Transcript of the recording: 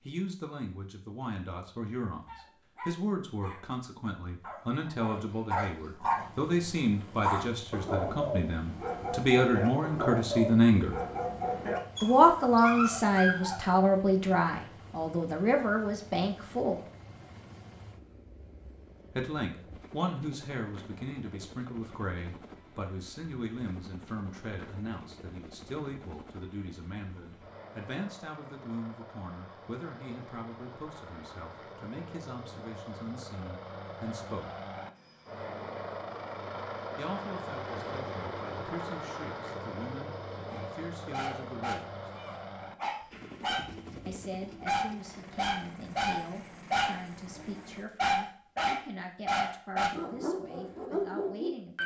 He used the language of the Wyandots or Hurons. His words were, consequently, unintelligible to Heyward, though they seemed, by the gestures that accompanied them, to be uttered more in courtesy than anger. The walk along the side was tolerably dry, although the river was bank full. At length, one whose hair was beginning to be sprinkled with gray, but whose sinewy limbs and firm tread announced that he was still equal to the duties of manhood, advanced out of the gloom of a corner, whither he had probably posted himself to make his observations unseen, and spoke. The awful effect was calculated by the piercing shrieks of the women and the fierce yells of the warriors. I said, as soon as he came within hail, trying to speak cheerfully, "We cannot get much farther this way without wading a bit."